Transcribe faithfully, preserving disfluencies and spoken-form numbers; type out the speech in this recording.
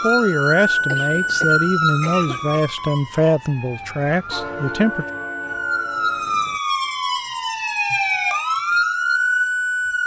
Fourier estimates that even in those vast unfathomable tracts, the temperature